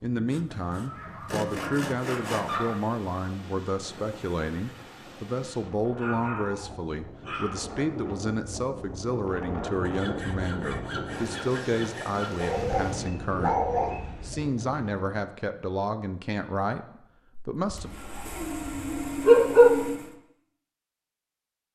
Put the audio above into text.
In the meantime, while the crew gathered about Bill Marline were thus speculating, the vessel bowled along gracefully, with a speed that was in itself exhilarating to her young commander, who still gazed idly at the passing current. "Seems I never have kept a log and can't write, but must have